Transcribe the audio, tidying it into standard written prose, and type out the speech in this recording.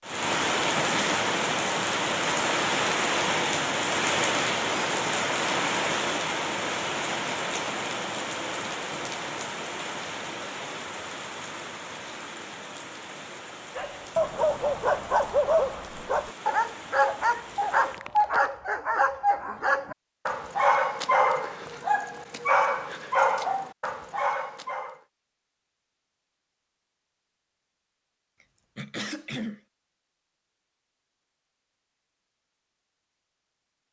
(no speech)